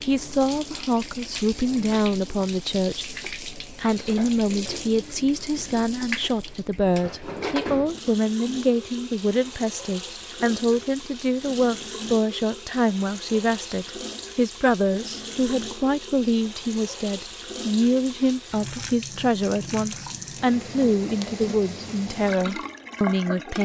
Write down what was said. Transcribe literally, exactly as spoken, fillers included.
He saw the hawk swooping down upon the church, and in a moment he had seized his gun and shot at the bird. The old woman then gave him the wooden pestle, and told him to do the work for a short time while she rested. His brothers, who had quite believed he was dead, yielded him up his treasure at once, and flew into the woods in terror, moaning with pain.